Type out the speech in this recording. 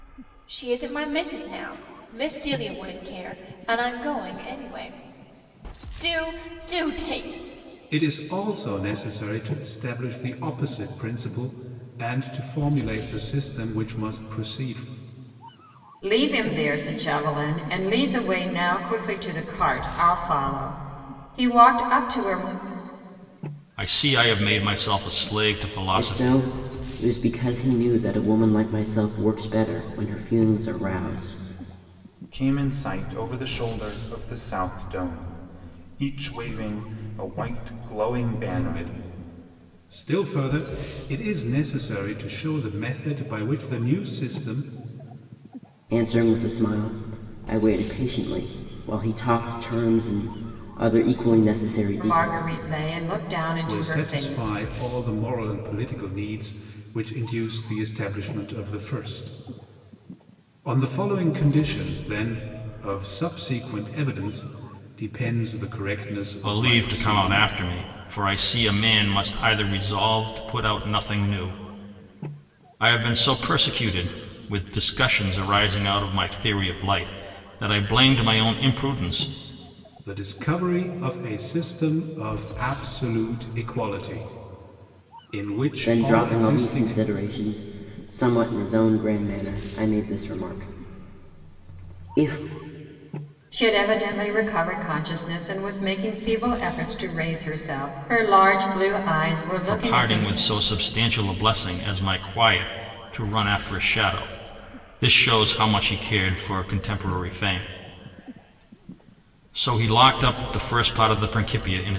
She isn't my missus now. Miss Celia wouldn't care, and I'm going anyway. Do take me. It is also necessary to establish the opposite principle and to formulate the system which must proceed. Leave him there, said Chauvelin, and lead the way now quickly to the cart. I'll follow. He walked up to her. I see I have made myself a slave to philosophy. If so, it is because he knew that a woman like myself works better when her feelings are roused. Came in sight over the shoulder of the South Dome, each waving a white, glowing banner. Still further, it is necessary to show the method by which the new system... Answering with a smile, I waited patiently while he talked terms and other equally necessary details. Marguerite lay and looked down into her face. Will satisfy all the moral and political needs which induced the establishment of the first. On the following conditions, then, of subsequent evidence, depends the correctness of... A leave to come out after me, for I see a man must either resolve to put out nothing new. I have been so persecuted with discussions arising out of my theory of light that I blamed my own imprudence. The discovery of a system of absolute equality, in which... Then dropping all these considerations, somewhat in his own grand manner, I made this remark. If... She had evidently recovered consciousness and was making feeble efforts to raise herself. Her large blue eyes were looking at him with so substantial a blessing as my quiet to run after a shadow. This shows how much he cared for contemporary fame. So he locked up the first part of the Principia in